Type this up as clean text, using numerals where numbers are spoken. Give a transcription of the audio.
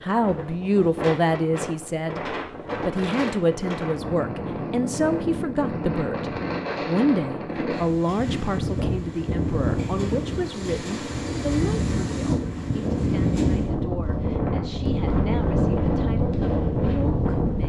"How beautiful that is," he said. But he had to attend to his work, and so he forgot the bird. One day, a large parcel came to the emperor, on which was written, "The Nightingale." He was standing by the door, as she had now received the title of royal cook maid.